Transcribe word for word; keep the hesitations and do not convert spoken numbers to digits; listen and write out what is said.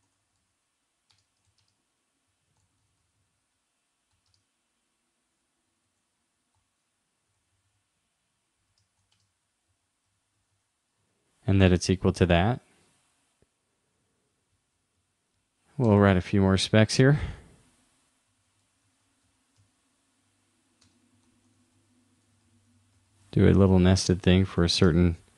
And that it's equal to that. We'll write a few more specs here. Do a little nested thing for a certain